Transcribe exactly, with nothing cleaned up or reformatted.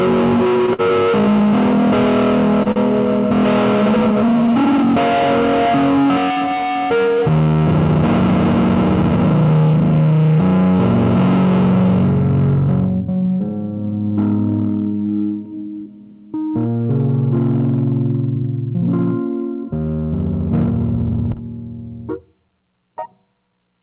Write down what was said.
(no speech)